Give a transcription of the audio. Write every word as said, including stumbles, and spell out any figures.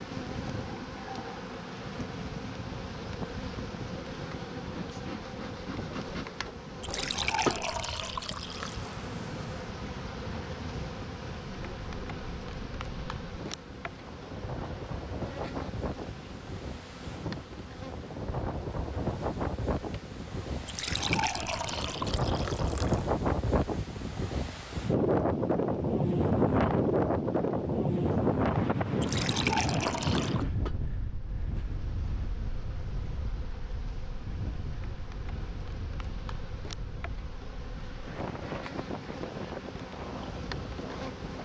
(no speech)